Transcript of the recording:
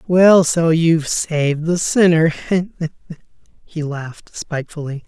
Well, so you've saved the sinner. He laughed spitefully.